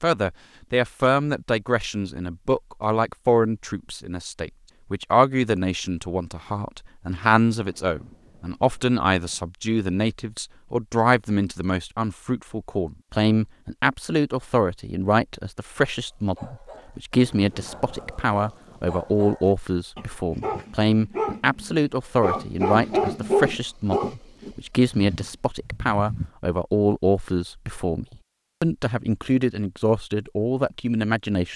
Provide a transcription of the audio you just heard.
Further, they affirm that digressions in a book are like foreign troops in a state, which argue the nation to want a heart and hands of its own, and often either subdue the natives or drive them into the most unfruitful corner. Claim an absolute authority in right as the freshest modern, which gives me a despotic power over all authors before me. Claim an absolute authority in right as the freshest modern, which gives me a despotic power over all authors before me. To have included and exhausted all that human imagination